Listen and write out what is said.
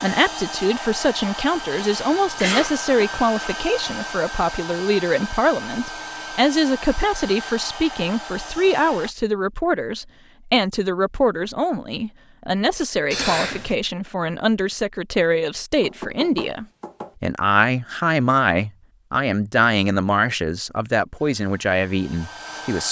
An aptitude for such encounters is almost a necessary qualification for a popular leader in Parliament, as is a capacity for speaking for 3 hours to the reporters, and to the reporters only, a necessary qualification for an Under-Secretary of State for India. And I am dying in the marshes of that poison which I have eaten. He was